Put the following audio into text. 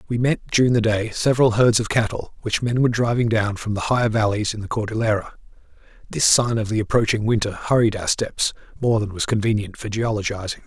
We met during the day several herds of cattle, which men were driving down from the higher valleys in the Cordillera. This sign of the approaching winter hurried our steps, more than was convenient for geologizing.